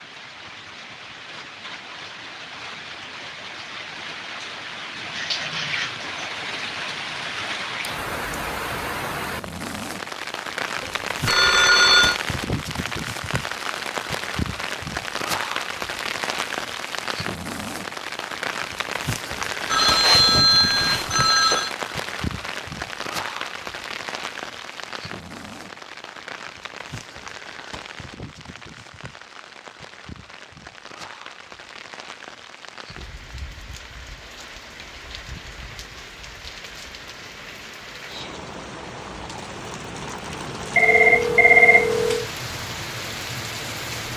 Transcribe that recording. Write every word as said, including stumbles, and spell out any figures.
(no speech)